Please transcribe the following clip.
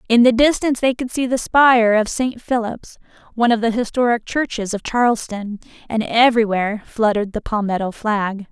In the distance they could see the spire of St. Philip's, one of the historic churches of Charleston, and everywhere fluttered the Palmetto flag.